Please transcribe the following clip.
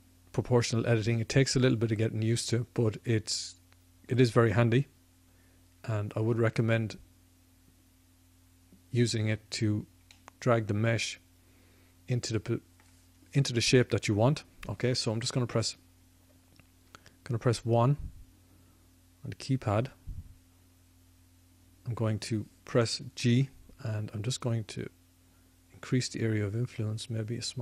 proportional editing. It takes a little bit of getting used to, but it is very handy, and I would recommend using it to drag the mesh into the shape that you want. Okay, so I'm just going to press 1 on the keypad. I'm going to press G, and I'm just going to increase the area of influence maybe a small